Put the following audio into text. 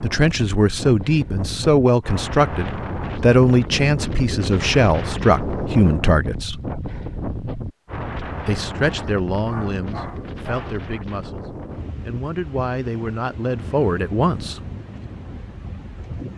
The trenches were so deep and so well constructed that only chance pieces of shell struck human targets. They stretched their long limbs, felt their big muscles, and wondered why they were not led forward at once.